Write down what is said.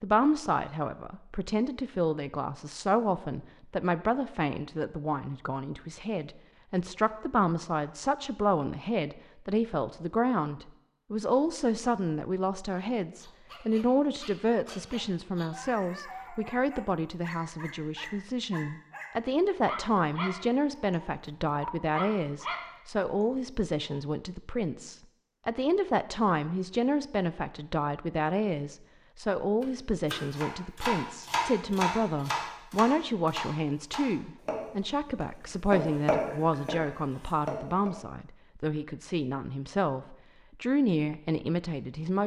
The Barmecide, however, pretended to fill their glasses so often that my brother feigned that the wine had gone into his head, and struck the Barmecide such a blow on the head that he fell to the ground. It was all so sudden that we lost our heads, and in order to divert suspicions from ourselves, we carried the body to the house of a Jewish physician. At the end of that time, his generous benefactor died without heirs, so all his possessions went to the prince. Said to my brother, "Why don't you wash your hands too?" And Schacabac, supposing that it was a joke on the part of the Barmecide, though he could see none himself, drew near and imitated his motion.